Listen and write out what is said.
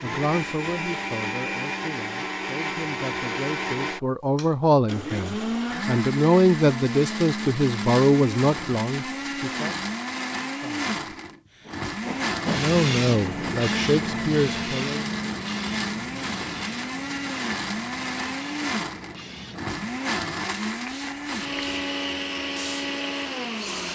A glance over his shoulder as he went told him that the gray troops were overhauling him, and knowing that the distance to his burrow was not long, he thought, no, like Shakespeare's fellow.